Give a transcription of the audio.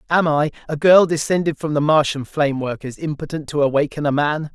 Am I, a girl descended from the Martian flame workers, impotent to awaken a man?